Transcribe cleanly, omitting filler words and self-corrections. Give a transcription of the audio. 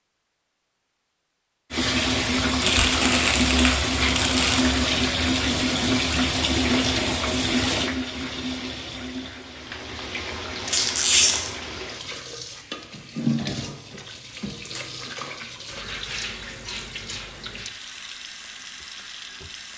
(no speech)